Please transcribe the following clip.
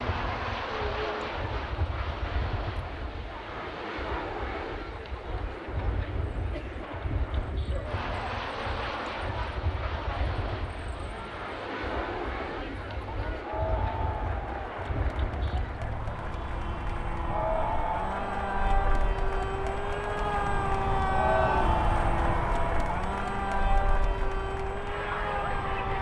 (no speech)